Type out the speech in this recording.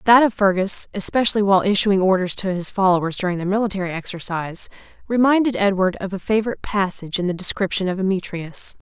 That of Fergus, especially while issuing orders to his followers during the military exercise, reminded Edward of a favorite passage in the description of Emetrius.